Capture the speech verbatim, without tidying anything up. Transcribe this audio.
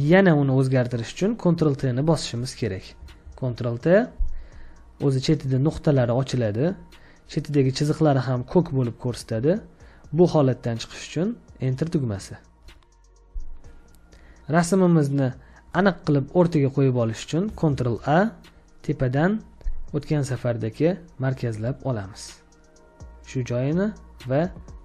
Yana uni o'zgartirish uchun Ctrl T ni bosishimiz kerak. Ctrl T o'zi chetida nuqtalari ochiladi. Chetidagi chiziqlari ham ko'k bo'lib ko'rsatadi. Bu holatdan chiqish uchun Enter tugmasi. Rasmimizni aniq qilib o'rtaga qo'yib olish uchun Ctrl A, tepadan o'tgan safardagi markazlab olamiz. Shu joyini va